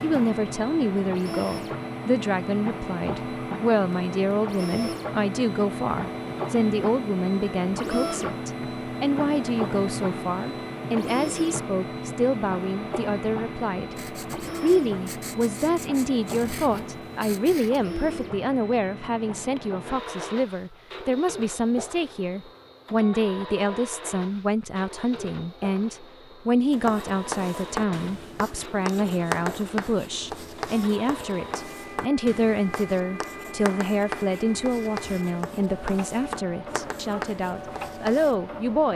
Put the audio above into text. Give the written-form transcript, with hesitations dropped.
"You will never tell me whither you go." The dragon replied, "Well, my dear old woman, I do go far." Then the old woman began to coax it. "And why do you go so far?" And as he spoke, still bowing, the other replied, "Really, was that indeed your thought? I really am perfectly unaware of having sent you a fox's liver. There must be some mistake here." One day, the eldest son went out hunting, and when he got outside the town, up sprang a hare out of a bush, and he after it, and hither and thither, till the hare fled into a watermill, and the prince after it shouted out, "Hello, you boy!